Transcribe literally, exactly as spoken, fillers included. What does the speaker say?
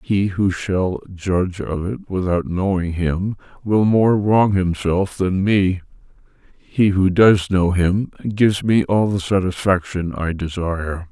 He who shall judge of it without knowing him will more wrong himself than me. He who does know him gives me all the satisfaction I desire.